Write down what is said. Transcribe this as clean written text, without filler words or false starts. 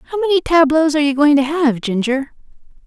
How many tableaus are you going to have, Ginger?